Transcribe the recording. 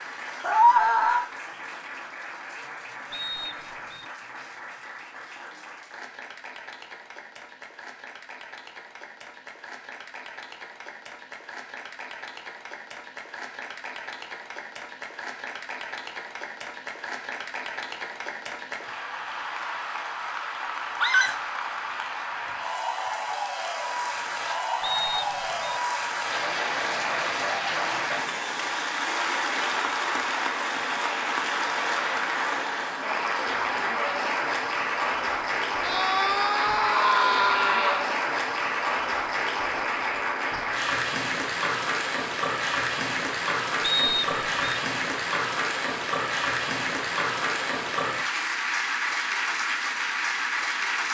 (no speech)